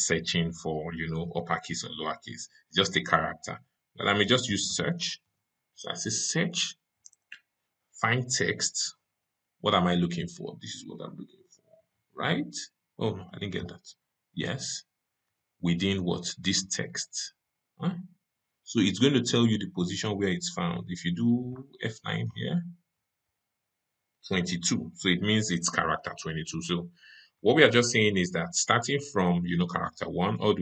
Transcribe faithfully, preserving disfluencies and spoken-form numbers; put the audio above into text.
searching for, you know, uppercase or lowercase. It's just a character. But I may just use search. So I say search, find text. What am I looking for? This is what I'm looking for, right? Oh, I didn't get that. Yes. Within what? This text. Huh? So it's going to tell you the position where it's found. If you do F nine here, twenty-two. So it means it's character twenty-two. So what we are just saying is that starting from, you know, character one all the